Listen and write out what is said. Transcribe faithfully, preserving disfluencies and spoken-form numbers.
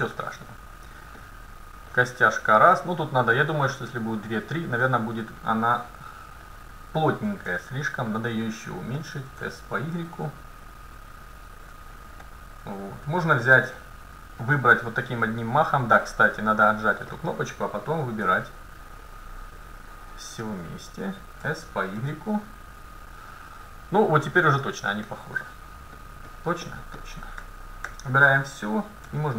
Ничего страшного. Костяшка раз. Ну тут надо, я думаю, что если будет две-три, наверное, будет она плотненькая слишком. Надо ее еще уменьшить. Тест по Y. Вот. Можно взять, выбрать вот таким одним махом. Да, кстати, надо отжать эту кнопочку, а потом выбирать все вместе. S по Y. Ну, вот теперь уже точно они похожи. Точно, точно. Выбираем все и можно